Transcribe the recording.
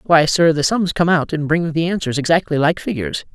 Why, sir, the sums come out and bring the answers exactly like figures.